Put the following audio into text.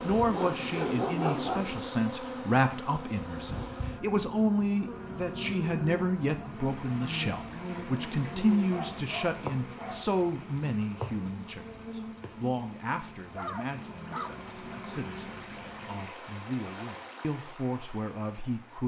nor was she in any special sense wrapped up in herself. It was only that she had never yet broken the shell, which continues to shut in so many human chickens, long after they imagine themselves citizens of the real world, force whereof he could